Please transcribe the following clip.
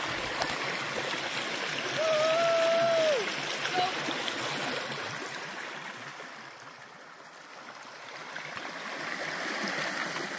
(no speech)